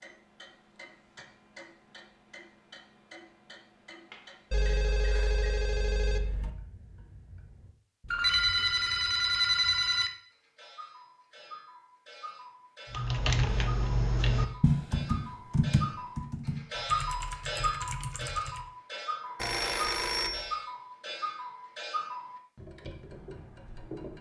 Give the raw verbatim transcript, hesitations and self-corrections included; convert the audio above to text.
(no speech)